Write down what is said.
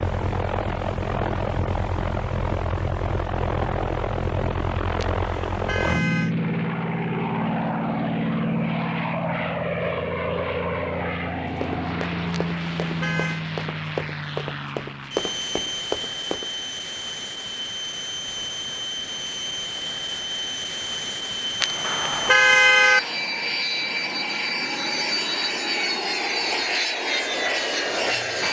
(no speech)